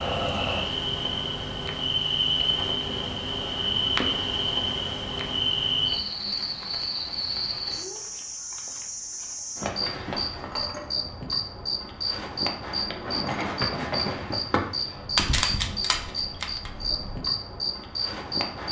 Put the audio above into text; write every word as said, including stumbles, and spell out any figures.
(no speech)